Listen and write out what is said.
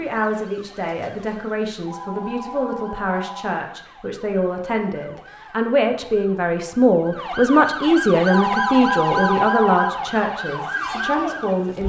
hours of each day at the decorations for the beautiful little parish church which they all attended, and which, being very small, was much easier than the cathedral or the other large churches to transform into